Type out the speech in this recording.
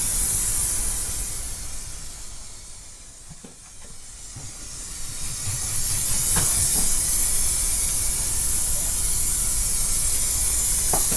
(no speech)